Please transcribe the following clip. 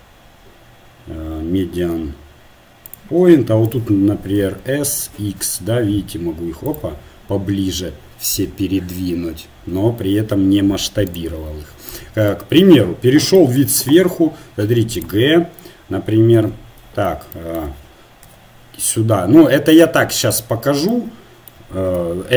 median point, а вот тут, например, S, X, да, видите, могу их, опа, поближе все передвинуть, но при этом не масштабировал их. К примеру, перешел вид сверху, смотрите, G, например, так, сюда. Ну, это я так сейчас покажу.